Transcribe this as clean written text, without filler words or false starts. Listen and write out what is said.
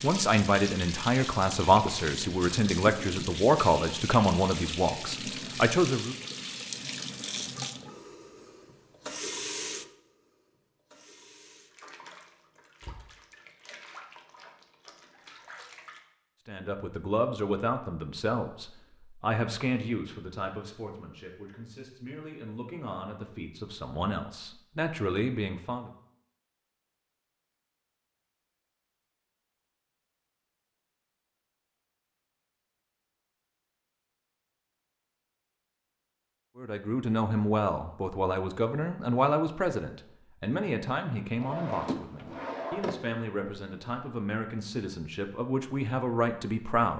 Once I invited an entire class of officers who were attending lectures at the War College to come on one of these walks. I chose a route. Stand up with the gloves or without them themselves. I have scant use for the type of sportsmanship which consists merely in looking on at the feats of someone else. Naturally, being fond of I grew to know him well, both while I was governor and while I was president, and many a time he came on and boxed with me. He and his family represent a type of American citizenship of which we have a right to be proud.